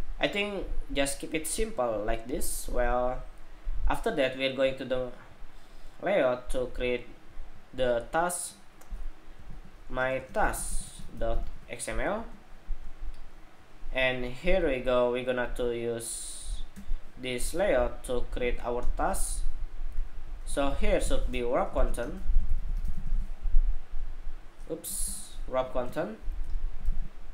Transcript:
I think just keep it simple like this. Well, after that we're going to the layout to create the task, my task.xml, and here we go, we're gonna to use this layout to create our task. So here should be wrap content, wrap content,